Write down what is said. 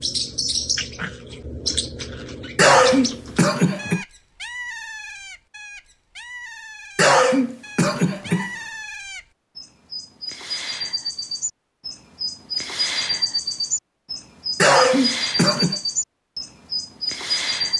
(no speech)